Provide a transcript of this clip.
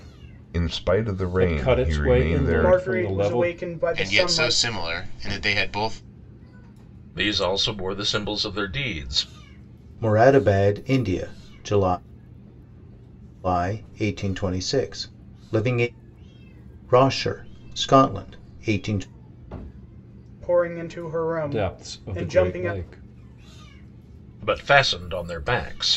In spite of the rain, he remained there. Marguerite was awakened by the sunlight. And yet so similar, in that they had both... These also bore the symbols of their deeds. Moradabad, India, July 1826. Living in Rossshire, Scotland, 18... Pouring into her room. Depths of and jumping up. But fastened on their backs.